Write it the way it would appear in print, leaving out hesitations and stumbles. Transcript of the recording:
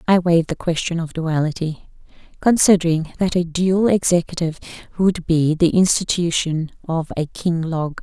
I weighed the question of duality, considering that a dual executive would be the institution of a king log